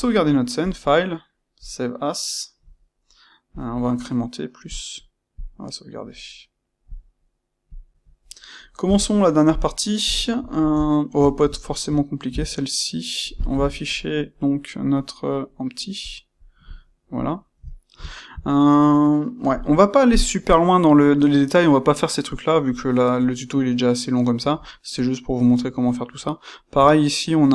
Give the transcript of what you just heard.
Sauvegarder notre scène, File, Save As. On va incrémenter plus. On va sauvegarder. Commençons la dernière partie. On va pas être forcément compliqué celle-ci. On va afficher donc notre empty. Voilà. Ouais, on va pas aller super loin dans les détails, on va pas faire ces trucs-là, vu que le tuto il est déjà assez long comme ça. C'est juste pour vous montrer comment faire tout ça. Pareil ici, on